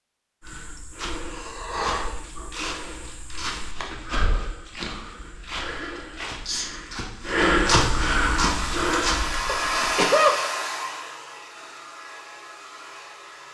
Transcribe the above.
(no speech)